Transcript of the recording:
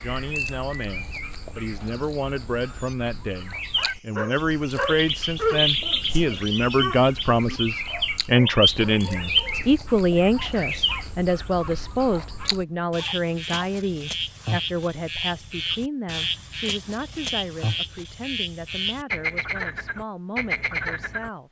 Johnny is now a man, but he's never wanted bread from that day. And whenever he was afraid since then, he has remembered God's promises and trusted in Him. Equally anxious, and as well disposed to acknowledge her anxiety. After what had passed between them, she was not desirous of pretending that the matter was one of small moment to herself.